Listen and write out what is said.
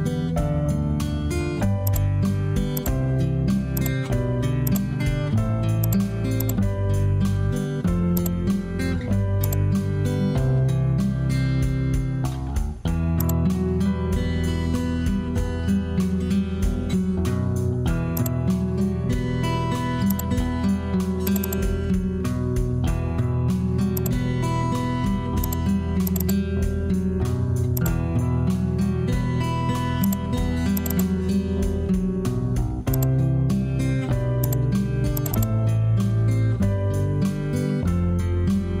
(no speech)